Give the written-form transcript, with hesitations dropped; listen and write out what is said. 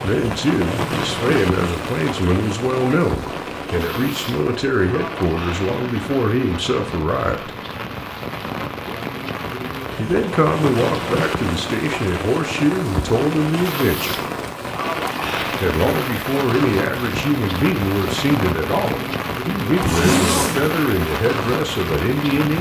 Then, too, this fan as a plainsman was well known, and it reached military headquarters long before he himself arrived. He then calmly walked back to the station at Horseshoe and told them the adventure. And long before any average human being would have seen it at all, he was a feather in the headdress of an Indian